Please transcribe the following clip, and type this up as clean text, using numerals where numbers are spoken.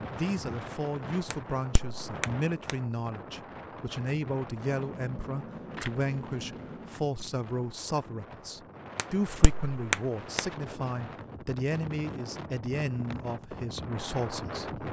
These are the four useful branches of military knowledge which enabled the Yellow Emperor to vanquish 4 several sovereigns. Do frequent rewards signify that the enemy is at the end of his resources?